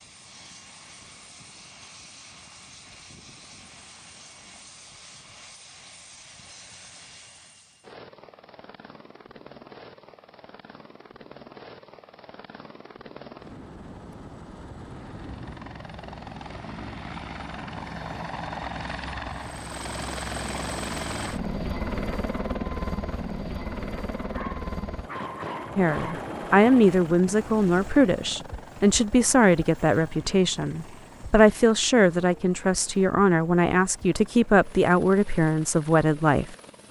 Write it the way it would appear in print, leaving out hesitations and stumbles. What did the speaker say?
Harry, I am neither whimsical nor prudish, and should be sorry to get that reputation, but I feel sure that I can trust to your honor when I ask you to keep up the outward appearance of wedded life.